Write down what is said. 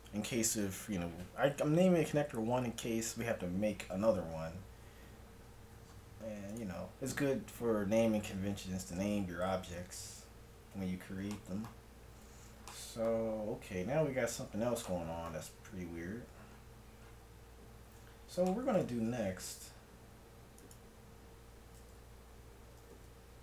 in case if, you know, I'm naming connector 1 in case we have to make another one. And, you know, it's good for naming conventions to name your objects when you create them. So, okay, now we got something else going on that's pretty weird. So what we're going to do next